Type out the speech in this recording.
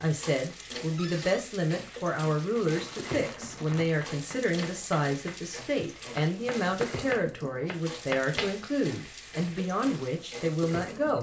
I said, would be the best limit for our rulers to fix when they are considering the size of the state and the amount of territory which they are to include, and beyond which they will not go.